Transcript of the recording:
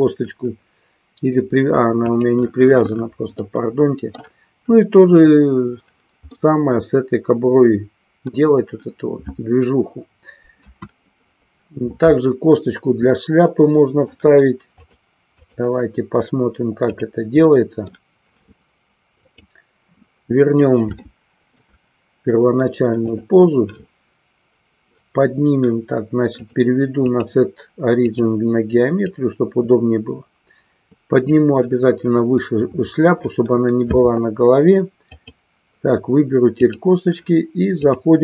косточку. Или она у меня не привязана, просто пардоньте. Ну и тоже самое с этой кобурой делать вот эту вот движуху. Также косточку для шляпы можно вставить. Давайте посмотрим, как это делается. Вернем первоначальную позу. Поднимем так, значит, переведу на Set Origin на геометрию, чтобы удобнее было. Подниму обязательно выше шляпу, чтобы она не была на голове. Так, выберу теперь косточки и заходим.